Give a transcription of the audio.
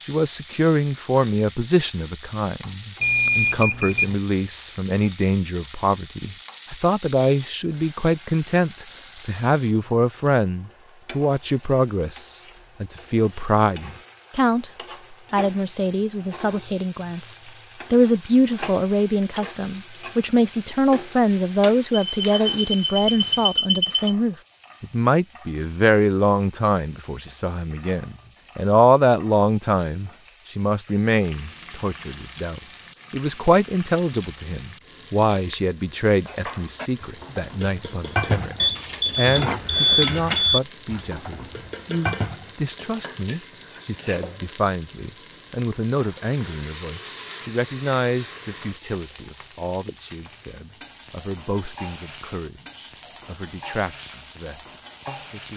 She was securing for me a position of a kind, and comfort and release from any danger of poverty. I thought that I should be quite content to have you for a friend, to watch your progress, and to feel pride. Count, added Mercedes with a supplicating glance, there is a beautiful Arabian custom which makes eternal friends of those who have together eaten bread and salt under the same roof. It might be a very long time before she saw him again, and all that long time she must remain tortured with doubts. It was quite intelligible to him why she had betrayed Ethne's secret that night upon the terrace, and he could not but be gentle. "You distrust me?" she said defiantly, and with a note of anger in her voice. He recognized the futility of all that she had said, of her boastings of courage, of her detraction of Ethne.